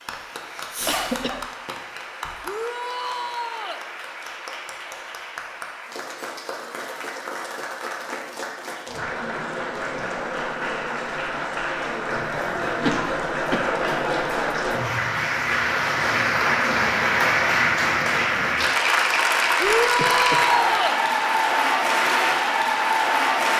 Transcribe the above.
(no speech)